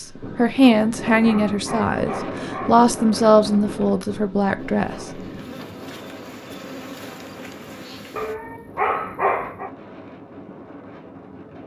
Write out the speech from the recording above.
Her hands, hanging at her sides, lost themselves in the folds of her black dress.